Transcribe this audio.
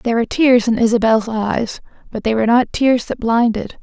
There were tears in Isabel's eyes, but they were not tears that blinded.